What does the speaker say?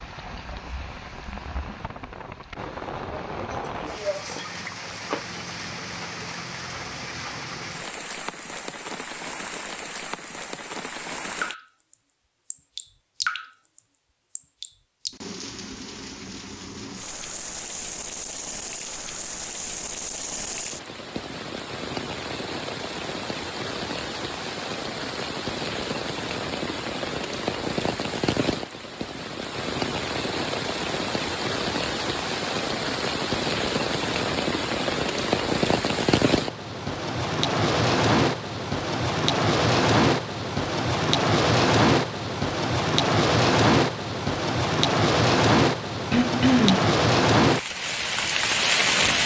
(no speech)